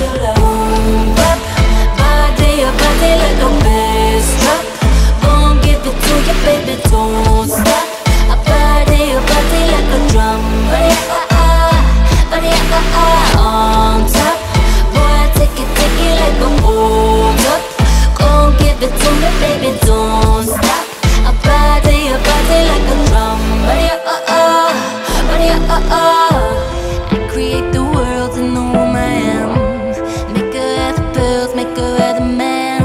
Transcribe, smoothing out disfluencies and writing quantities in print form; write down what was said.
(no speech)